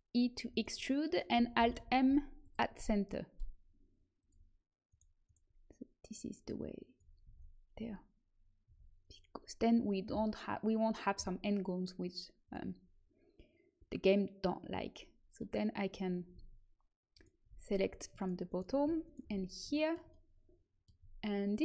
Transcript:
E to extrude, and Alt-M at center. So this is the way there. Because then we won't have some endgoals which the game don't like. So then I can select from the bottom and here, and